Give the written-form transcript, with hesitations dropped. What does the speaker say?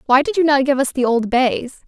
Why did you not give us the Old Bays?